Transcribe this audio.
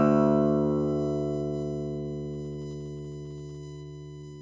(no speech)